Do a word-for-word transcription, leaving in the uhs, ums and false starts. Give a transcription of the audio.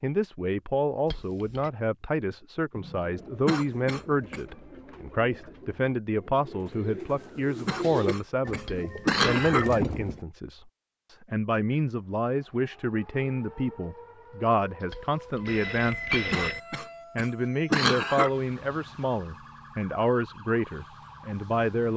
In this way Paul also would not have Titus circumcised, though these men urged it. And Christ defended the apostles who had plucked ears of corn on the Sabbath day, and many like instances. And by means of lies wished to retain the people. God has constantly advanced his work, and been making their following ever smaller, and ours greater, and by their